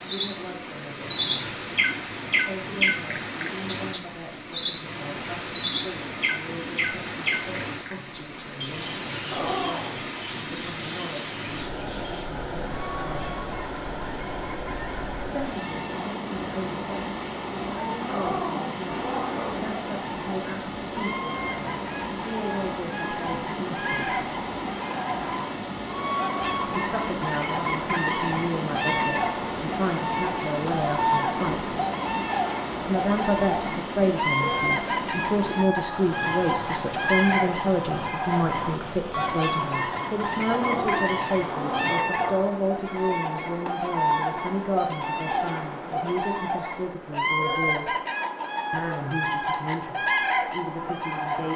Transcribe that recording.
Madame Babette was afraid of Monaco, and thought it more discreet to wait for such crumbs of intelligence as he might think fit to throw to her. They were smiling into each other's faces, as that dull vaulted room in the green barn with the sunny gardens of their family, where music and festivity were abroad. Now he took an interest, either because he was engaged